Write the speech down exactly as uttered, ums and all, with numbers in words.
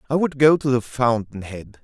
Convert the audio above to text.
I would go to the fountainhead.